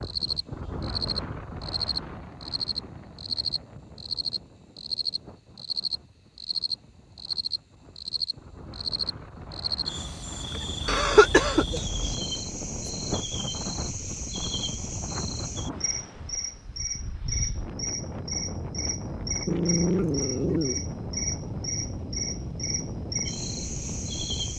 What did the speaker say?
(no speech)